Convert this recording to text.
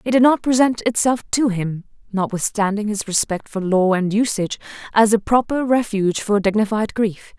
It did not present itself to him, notwithstanding his respect for law and usage, as a proper refuge for dignified grief.